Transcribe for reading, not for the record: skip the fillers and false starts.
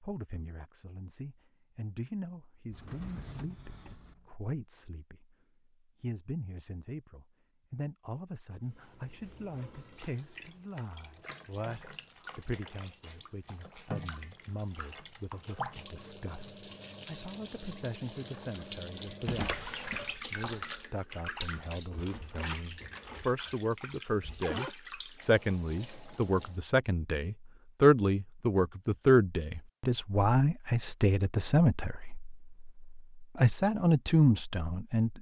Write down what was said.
"Hold of him, Your Excellency, and do you know he's growing sleepy, quite sleepy. He has been here since April, and then all of a sudden I should like to taste alive." "What?" The pretty counselor, waking up suddenly, mumbled with a whistle of disgust. "I followed the procession through the cemetery with the rest. They were stuck up and held aloof from me. First, the work of the first day. Secondly, the work of the second day. Thirdly, the work of the third day. That is why I stayed at the cemetery. I sat on a tombstone and